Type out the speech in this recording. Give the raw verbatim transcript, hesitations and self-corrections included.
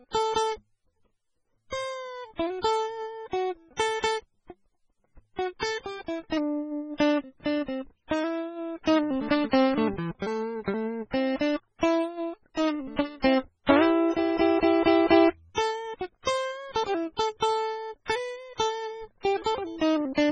(no speech)